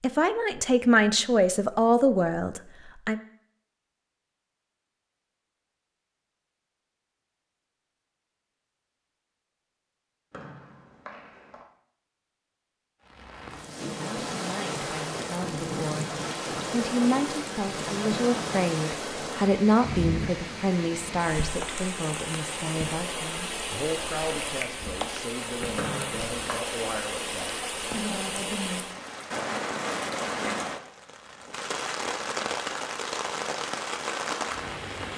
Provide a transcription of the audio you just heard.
If I might take my choice of all the world, and he might have felt a little afraid had it not been for the friendly stars that twinkled in the sky above him. The whole crowd of castaways saved the woman and gathered about the wireless light.